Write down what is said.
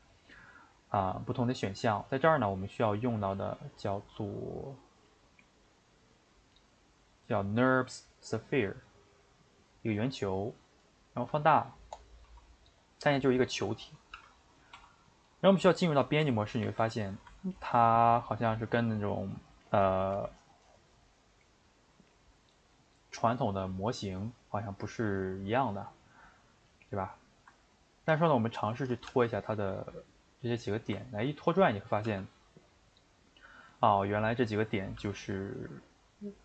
不同的选项。在这儿呢，我们需要用到的叫 NURBS Sphere， 一个圆球，然后放大，看见就是一个球体。然后我们需要进入到编辑模式，你会发现它好像是跟那种传统的模型好像不是一样的，对吧？但是呢，我们尝试去拖一下它的这些几个点，一拖拽，你会发现，原来这几个点就是